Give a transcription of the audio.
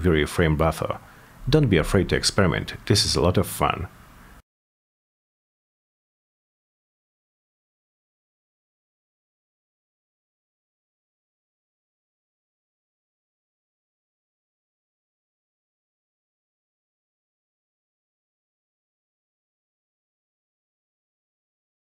vary frame buffer. Don't be afraid to experiment, this is a lot of fun.